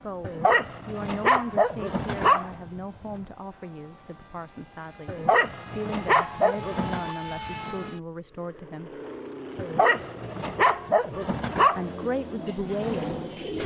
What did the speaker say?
Go away. You are no longer safe here, and I have no home to offer you, said the parson sadly, feeling that he could live for none unless his children were restored to him. And great was the bewailing